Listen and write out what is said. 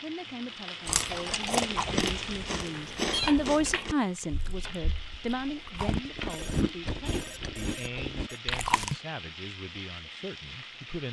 Then there came a telephone call at a unit Committee Rooms, and the voice of Hyacinth was heard, demanding when the poll would be played. The aim of the Dancing Savages would be uncertain. He put in